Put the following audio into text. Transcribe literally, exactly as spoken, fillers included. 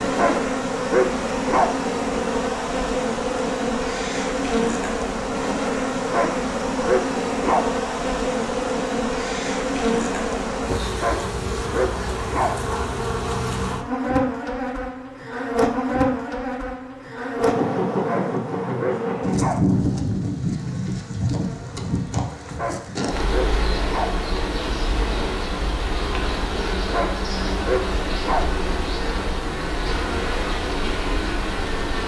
(no speech)